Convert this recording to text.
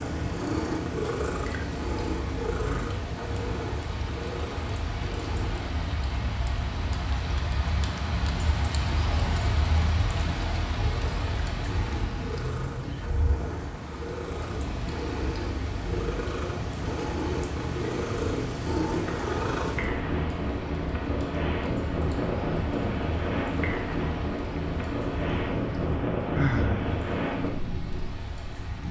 (no speech)